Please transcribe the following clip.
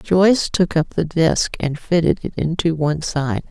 Joyce took up the disc and fitted it into one side.